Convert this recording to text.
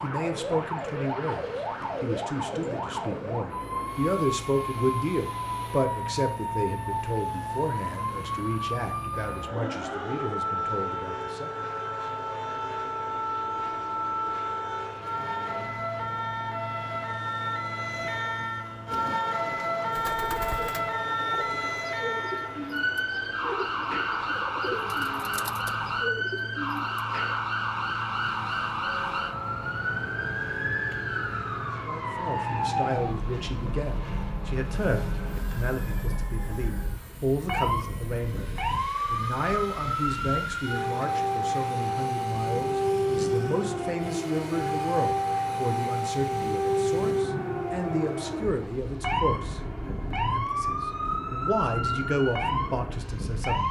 He may have spoken 20 words. He was too stupid to speak more. The others spoke a good deal, but except that they had been told beforehand as to each act about as much as the reader has been told about the second. Style with which he began. She had turned, if Penelope was to be believed, all the colours of the rainbow. The Nile, on whose banks we have marched for so many 100 miles, is the most famous river in the world for the uncertainty of its source and the obscurity of its course. Why did you go off from Barchester so suddenly?